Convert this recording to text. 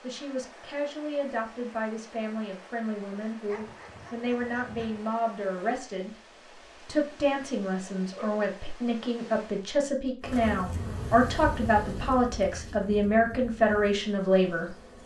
but she was casually adopted by this family of friendly women who, when they were not being mobbed or arrested, took dancing lessons or went picnicking up the Chesapeake Canal or talked about the politics of the American Federation of Labor.